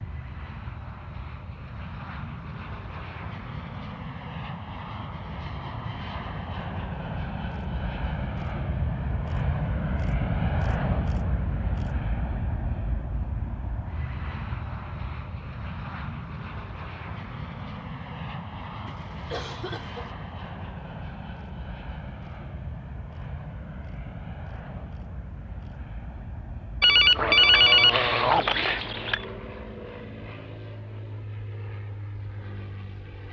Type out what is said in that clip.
(no speech)